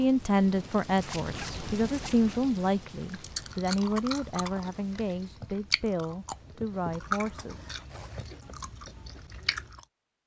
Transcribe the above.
intended for Edwards, because it seems unlikely that anybody would ever have engaged Big Bill to ride horses.